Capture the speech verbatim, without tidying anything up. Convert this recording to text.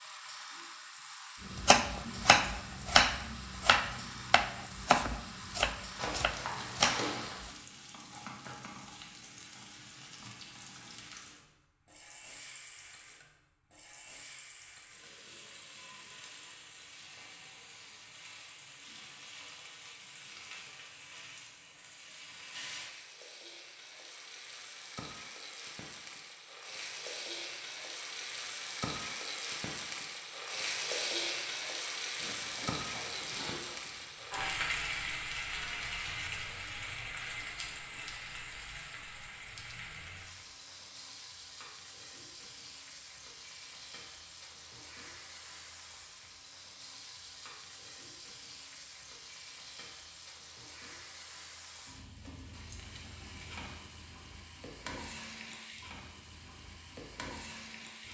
(no speech)